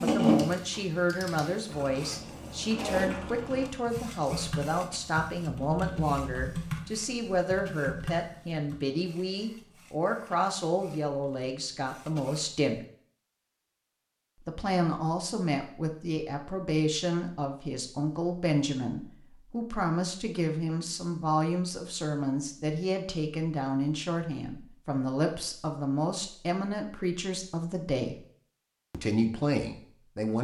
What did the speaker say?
But the moment she heard her mother's voice, she turned quickly toward the house without stopping a moment longer to see whether her pet hen Biddy Wee or cross old Yellowlegs got the most dinner. The plan also met with the approbation of his Uncle Benjamin, who promised to give him some volumes of sermons that he had taken down in shorthand from the lips of the most eminent preachers of the day. Continued playing. They wanted